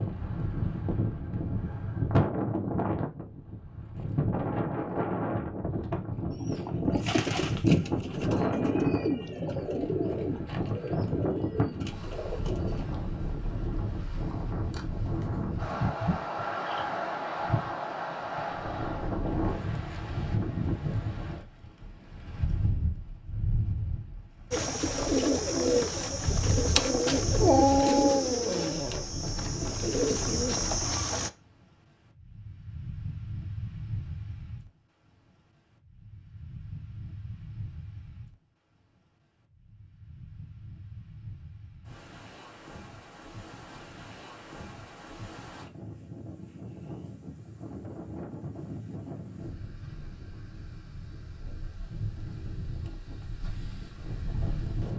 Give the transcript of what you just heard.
(no speech)